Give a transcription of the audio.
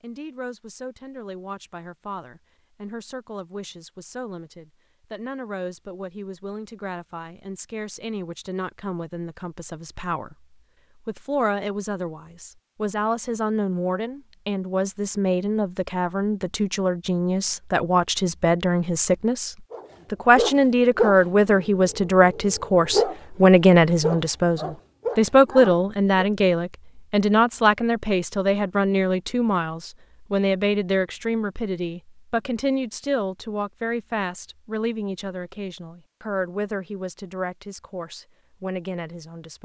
Indeed, Rose was so tenderly watched by her father, and her circle of wishes was so limited, that none arose but what he was willing to gratify, and scarce any which did not come within the compass of his power. With Flora it was otherwise. Was Alice his unknown warden? And was this maiden of the cavern the tutelar genius that watched his bed during his sickness? The question indeed occurred whither he was to direct his course when again at his own disposal. They spoke little, and that in Gaelic, and did not slacken their pace till they had run nearly 2 miles, when they abated their extreme rapidity, but continued still to walk very fast, relieving each other occasionally. Whither he was to direct his course when again at his own disposal.